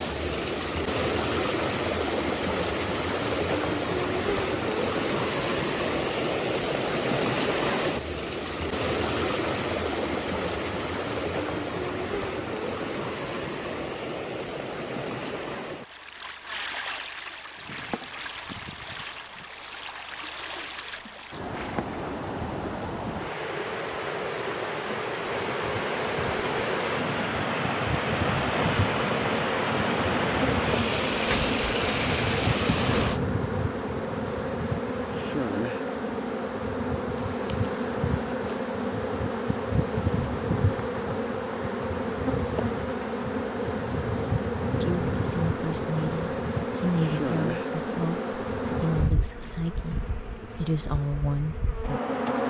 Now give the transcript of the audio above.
Himself, sipping the lips of Psyche. It is all one.